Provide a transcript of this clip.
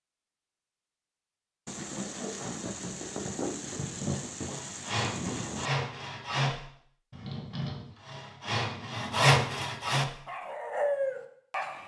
(no speech)